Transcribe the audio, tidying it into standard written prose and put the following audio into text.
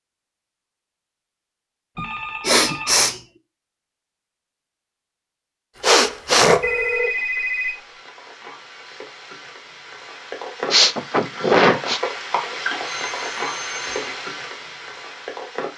(no speech)